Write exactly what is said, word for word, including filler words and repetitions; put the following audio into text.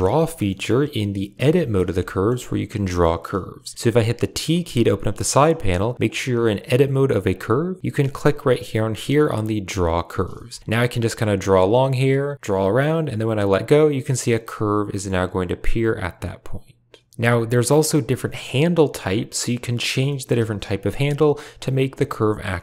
draw feature in the edit mode of the curves where you can draw curves. So if I hit the T key to open up the side panel, make sure you're in edit mode of a curve. You can click right here on here on the draw curves. Now I can just kind of draw along here, draw around, and then when I let go, you can see a curve is now going to appear at that point. Now there's also different handle types, so you can change the different type of handle to make the curve act